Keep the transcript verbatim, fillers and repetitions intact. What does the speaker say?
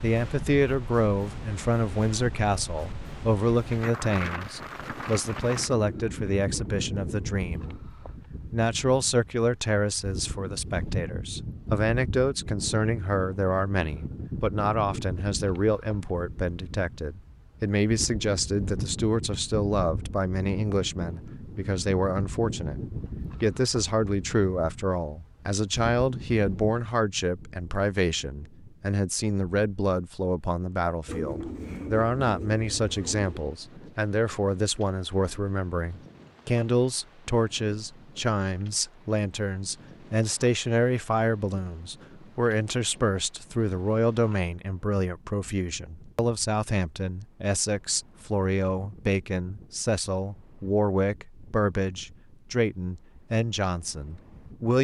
The amphitheater grove in front of Windsor Castle, overlooking the Thames, was the place selected for the exhibition of the dream. Natural circular terraces for the spectators. Of anecdotes concerning her there are many, but not often has their real import been detected. It may be suggested that the Stuarts are still loved by many Englishmen because they were unfortunate. Yet this is hardly true after all. As a child he had borne hardship and privation, and had seen the red blood flow upon the battlefield. There are not many such examples, and therefore this one is worth remembering. Candles, torches, chimes, lanterns, and stationary fire balloons were interspersed through the royal domain in brilliant profusion. The Earl of Southampton, Essex, Florio, Bacon, Cecil, Warwick, Burbage, Drayton, and Johnson